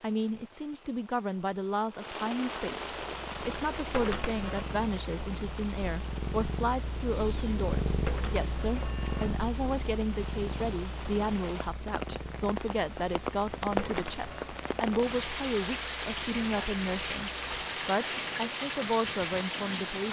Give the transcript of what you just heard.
I mean, it seems to be governed by the laws of time and space. It's not the sort of thing that vanishes into thin air or slides through open doors. Yes, sir. And as I was getting the cage ready, the Admiral hopped out. Don't forget that it's got onto the chest, and will require weeks of heating up and nursing. But, as Mr. Bolsover informed the police